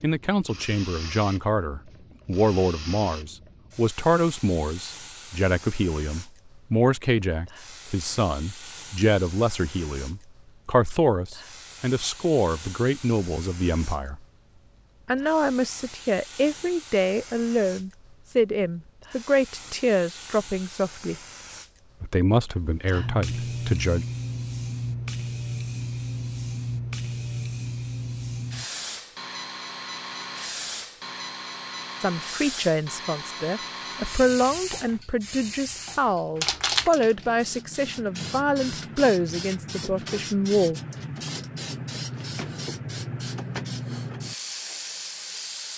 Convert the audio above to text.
In the council chamber of John Carter, warlord of Mars, was Tardos Mors, Jeddak of Helium, Mors Kajak, his son, Jed of Lesser Helium, Carthoris, and a score of the great nobles of the empire. "And now I must sit here every day alone," said Em, the great tears dropping softly. But they must have been airtight to judge. Some creature ensconced there, a prolonged and prodigious howl, followed by a succession of violent blows against the partition wall.